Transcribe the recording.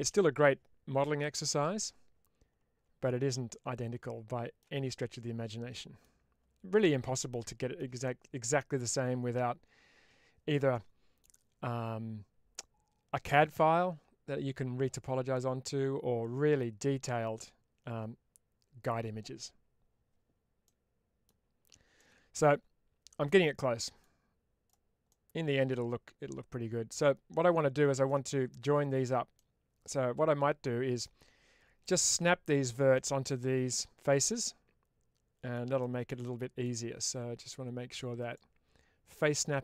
It's still a great modelling exercise, but it isn't identical by any stretch of the imagination. Really impossible to get it exactly the same without either a CAD file that you can retopologize onto, or really detailed guide images. So I'm getting it close. In the end, it'll look pretty good. So what I want to do is I want to join these up. So what I might do is just snap these verts onto these faces, and that'll make it a little bit easier. So I just want to make sure that face snap